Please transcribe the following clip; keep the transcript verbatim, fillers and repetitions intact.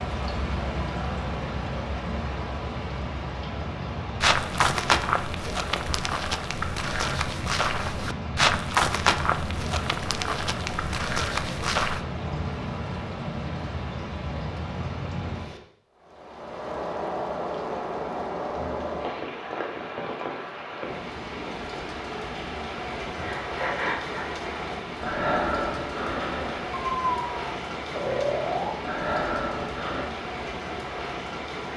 (no speech)